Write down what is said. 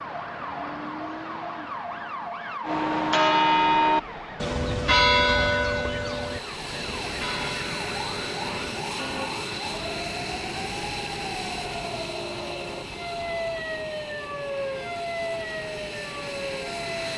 (no speech)